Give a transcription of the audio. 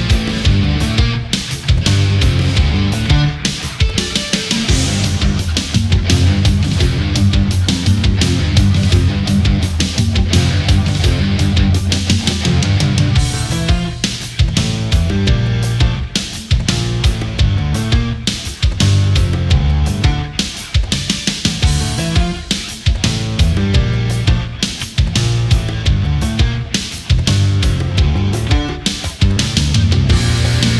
(no speech)